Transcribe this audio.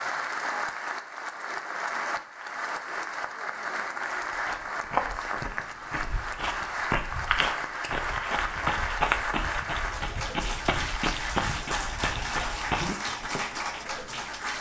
(no speech)